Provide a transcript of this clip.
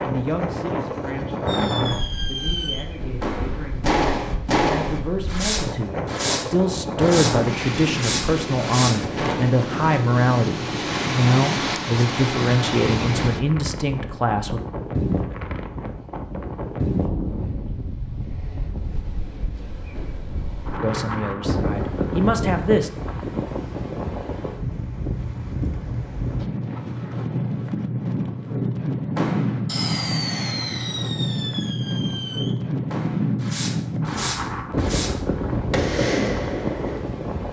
In the Young Cities franchise, the newly aggregated paper includes a diverse multitude, still stirred by the tradition of personal honor and of high morality. Now it is differentiating into an indistinct class with voice on the other side. He must have this.